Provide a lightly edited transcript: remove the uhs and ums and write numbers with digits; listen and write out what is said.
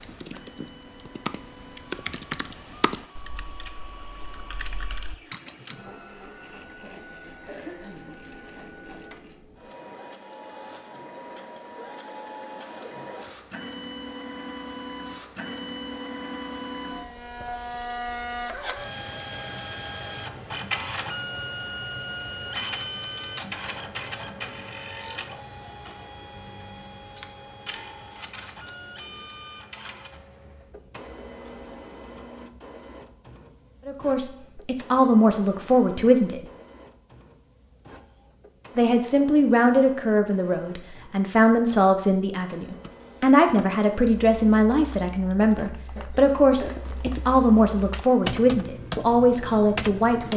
Of course, it's all the more to look forward to, isn't it? They had simply rounded a curve in the road and found themselves in the avenue. And I've never had a pretty dress in my life that I can remember. But of course, it's all the more to look forward to, isn't it? We'll always call it the white